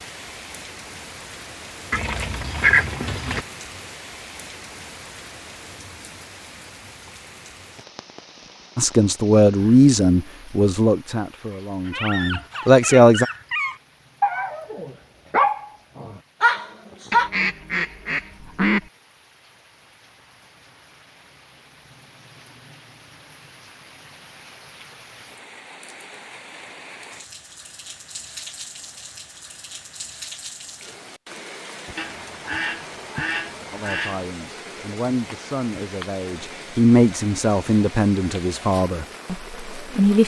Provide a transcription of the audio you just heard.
Against the word reason was looked at for a long time. Lexi Alexander. And when the son is of age, he makes himself independent of his father. And he